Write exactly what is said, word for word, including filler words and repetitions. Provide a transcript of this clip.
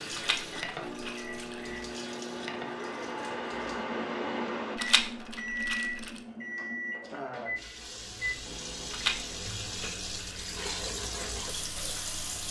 (no speech)